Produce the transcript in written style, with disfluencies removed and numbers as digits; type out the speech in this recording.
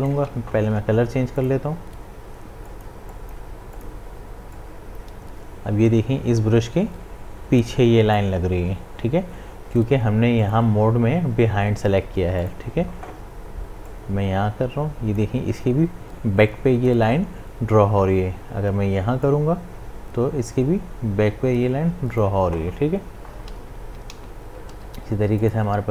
लूँगा। पहले मैं कलर चेंज कर लेता हूँ। अब ये देखिए इस ब्रश के पीछे ये लाइन लग रही है, ठीक है, क्योंकि हमने यहाँ मोड में बिहाइंड सेलेक्ट किया है, ठीक है। मैं यहाँ कर रहा हूँ, ये देखिए इसकी भी बैक पे ये लाइन ड्रॉ हो रही है। अगर मैं यहाँ करूँगा तो इसकी भी बैक पे ये लाइन ड्रॉ हो रही है, ठीक है। इसी तरीके से हमारे पास